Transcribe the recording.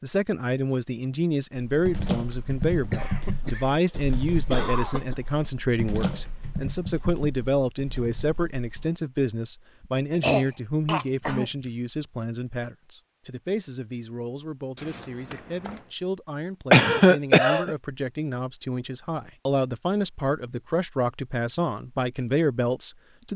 The second item was the ingenious and varied forms of conveyor belt, devised and used by Edison at the concentrating works, and subsequently developed into a separate and extensive business by an engineer to whom he gave permission to use his plans and patterns. To the faces of these rolls were bolted a series of heavy, chilled iron plates containing a number of projecting knobs 2 inches high, allowed the finest part of the crushed rock to pass on, by conveyor belts, to